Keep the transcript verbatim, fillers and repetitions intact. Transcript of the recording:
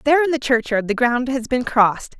There in the churchyard the ground has been crossed,